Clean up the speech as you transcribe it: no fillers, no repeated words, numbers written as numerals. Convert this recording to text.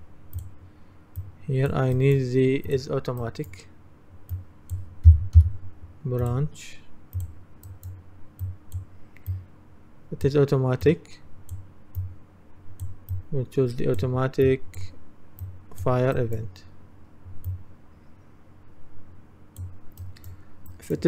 Here I need the is automatic branch. It is automatic. We'll choose the automatic fire event. If it